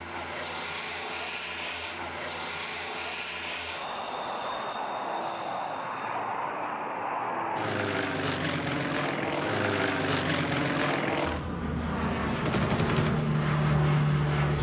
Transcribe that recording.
(no speech)